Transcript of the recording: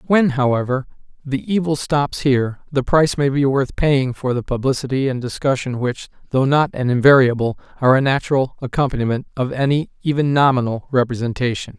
When, however, the evil stops here, the price may be worth paying for the publicity and discussion which, though not an invariable, are a natural accompaniment of any even nominal representation.